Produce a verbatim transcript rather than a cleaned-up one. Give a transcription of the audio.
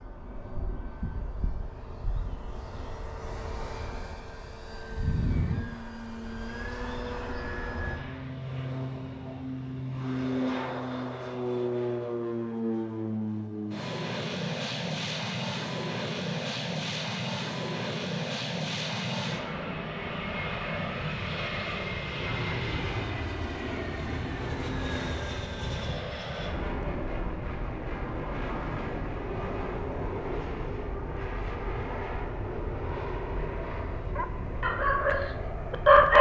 (no speech)